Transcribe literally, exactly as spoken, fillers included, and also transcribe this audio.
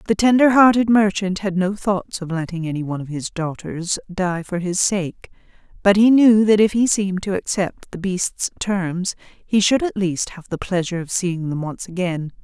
The tender-hearted merchant had no thoughts of letting any one of his daughters die for his sake, but he knew that if he seemed to accept the beast's terms, he should at least have the pleasure of seeing them once again.